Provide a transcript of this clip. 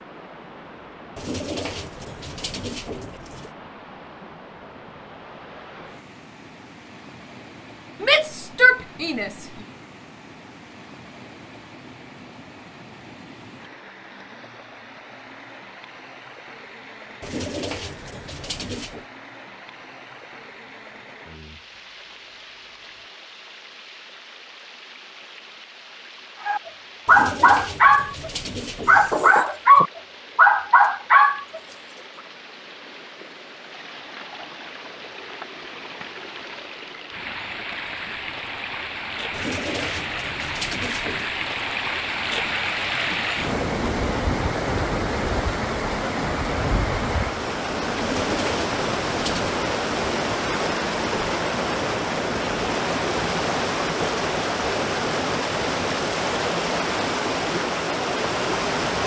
Mr. Penis!